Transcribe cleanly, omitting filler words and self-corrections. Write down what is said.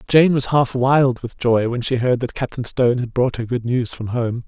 Jane was half wild with joy when she heard that Captain Stone had brought her good news from home.